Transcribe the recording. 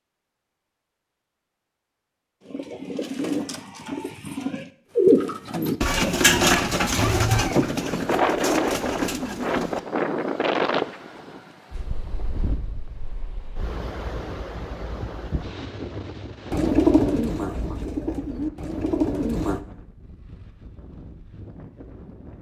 (no speech)